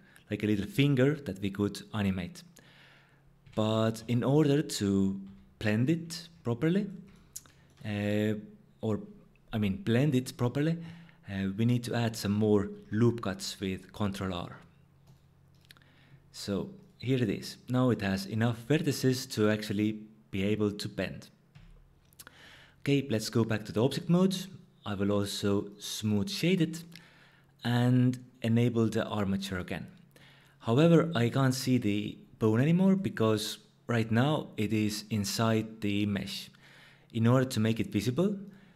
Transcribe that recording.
like a little finger that we could animate. But in order to blend it properly, we need to add some more loop cuts with Ctrl R. So here it is. Now it has enough vertices to actually be able to bend. Okay, let's go back to the object mode. I will also smooth shade it and enable the armature again. However, I can't see the bone anymore because right now it is inside the mesh. In order to make it visible,